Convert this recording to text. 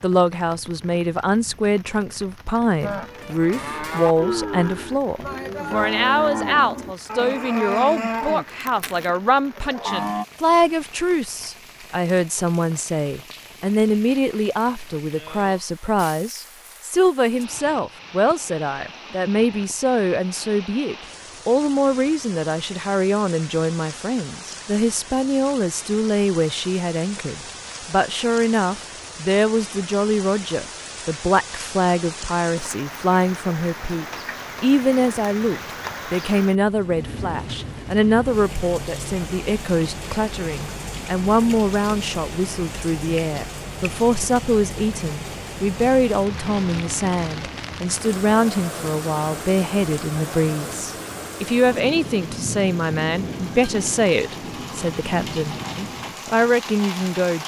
The log house was made of unsquared trunks of pine, roof, walls and a floor. For an hour's out, I'll stove in your old blockhouse like a rum punchin'. Flag of truce, I heard someone say, and then immediately after, with a cry of surprise, Silver himself. Well, said I, that may be so, and so be it. All the more reason that I should hurry on and join my friends. The Hispaniola still lay where she had anchored, but sure enough, there was the Jolly Roger, the black flag of piracy flying from her peak. Even as I looked, there came another red flash, and another report that sent the echoes clattering, and one more round shot whistled through the air. Before supper was eaten, we buried old Tom in the sand, and stood round him for a while, bareheaded in the breeze. If you have anything to say, my man, better say it, said the captain. I reckon you can go,